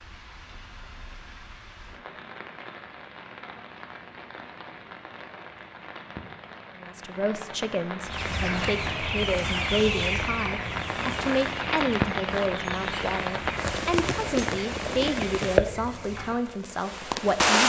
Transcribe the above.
one must roast chickens, then baked potatoes and gravy and pie, as to make any little boy's mouth water, and presently Davy began softly telling himself what he